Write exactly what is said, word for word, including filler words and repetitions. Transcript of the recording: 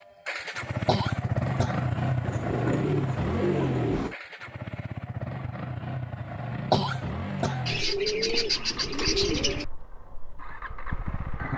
(no speech)